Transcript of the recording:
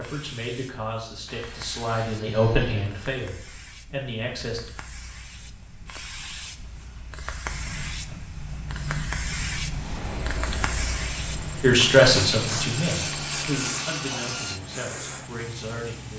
which made to cause the stick to slide in the open hand fail, and the excess stresses of the two men, who, unbeknown to themselves, were exerting